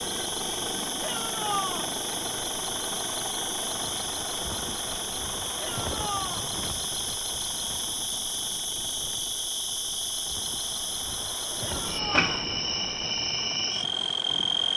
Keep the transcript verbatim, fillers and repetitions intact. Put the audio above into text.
(no speech)